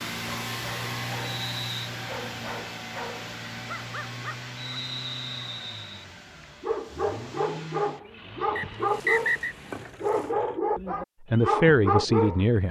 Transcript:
And the fairy was seated near him.